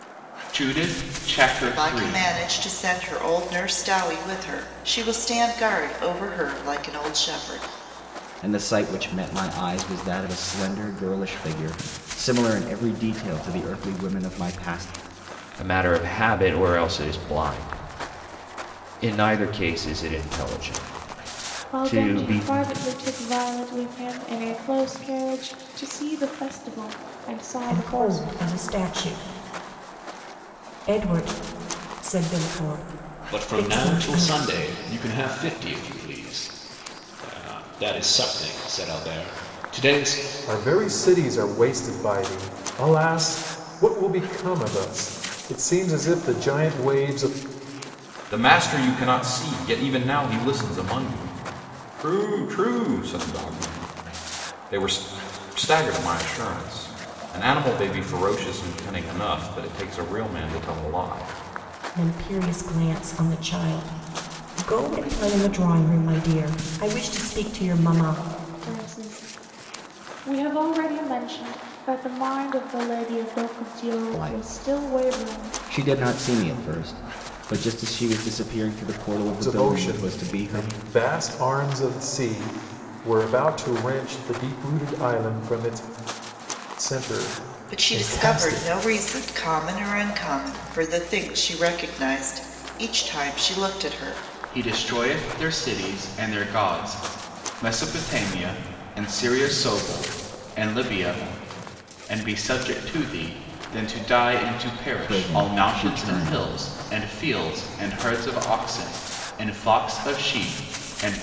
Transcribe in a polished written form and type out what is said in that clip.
Judith, Chapter 3. If I can manage to send her old nurse Dowie with her, she will stand guard over her like an old shepherd. And the sight which met my eyes was that of a slender, girlish figure, similar in every detail to the earthly women of my past. A matter of habit, or else it is blind. In neither case is it intelligent. While Genji privately took Violet with him in a close carriage to see the festival and saw the horseman as a statue. Edward, said Villefort. But from now till Sunday, you can have 50 if you please. That is something, said Albert. Today's... Our very cities are wasted by thee. Alas, what will become of us? It seems as if the giant waves of... The master you cannot see, yet even now he listens among you. True, said the dogman. They were staggered at my assurance. An animal may be ferocious and cunning enough, but it takes a real man to tell a lie. An imperious glance on the child. Go and play in the drawing room, my dear. I wish to speak to your mamma. Francis, we have already mentioned that the mind of the Lady of Rocconcillo was still wavering. She did not see me at first, but just as she was disappearing through the portal of the building that was to be her, vast arms of the sea were about to wrench the deep-rooted island from its center. But she discovered no reason, common or uncommon, for the things she recognized each time she looked at her. He destroyeth their cities and their gods, Mesopotamia, and Syria Sobel, and Libya, and be subject to thee, than to die and to perish, all mountains and hills, and fields, and herds of oxen, and flocks of sheep,